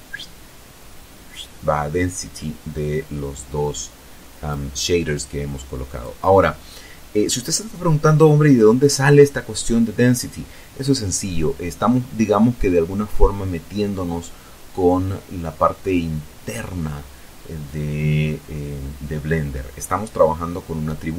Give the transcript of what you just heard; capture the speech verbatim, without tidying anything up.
va a density de los dos um, shaders que hemos colocado. Ahora, eh, si usted se está preguntando, hombre, ¿y de dónde sale esta cuestión de density? Eso es sencillo. Estamos, digamos que de alguna forma metiéndonos con la parte interna de, eh, de Blender. Estamos trabajando con un atributo